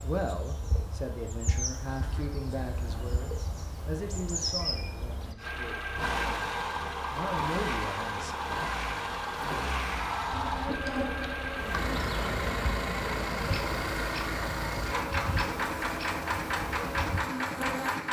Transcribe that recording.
Well, said the adventurer, half keeping back his words, as if he was sorry for what he did. How may you ask?